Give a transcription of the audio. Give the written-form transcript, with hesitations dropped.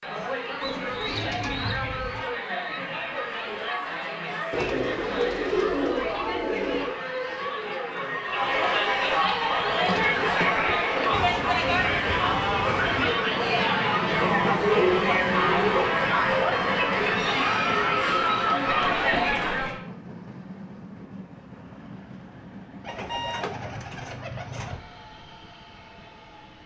(no speech)